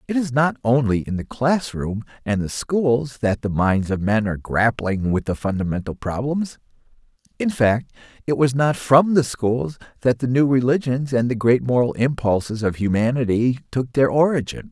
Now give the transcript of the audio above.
It is not only in the classroom and the schools that the minds of men are grappling with the fundamental problems. In fact, it was not from the schools that the new religions and the great moral impulses of humanity took their origin.